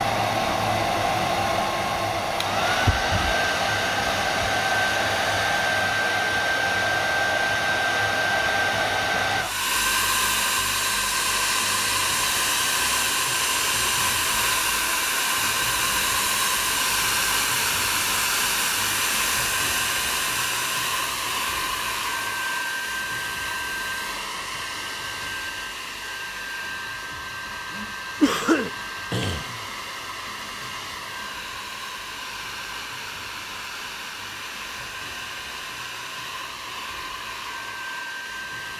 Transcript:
(no speech)